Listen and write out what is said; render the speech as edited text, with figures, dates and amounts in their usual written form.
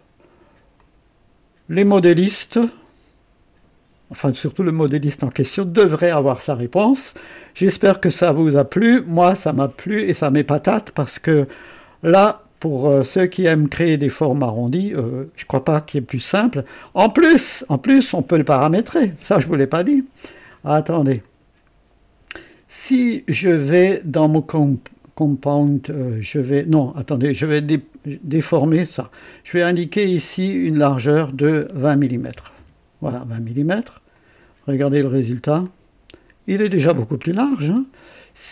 Les modélistes, enfin surtout le modéliste en question, devrait avoir sa réponse. J'espère que ça vous a plu. Moi, ça m'a plu et ça m'épatate parce que là, pour ceux qui aiment créer des formes arrondies, je ne crois pas qu'il y ait plus simple. En plus, on peut le paramétrer. Ça, je ne vous l'ai pas dit. Attendez. Si je vais dans mon compound, je vais déformer ça. Je vais indiquer ici une largeur de 20 mm. Voilà, 20 mm. Regardez le résultat. Il est déjà beaucoup plus large. Hein.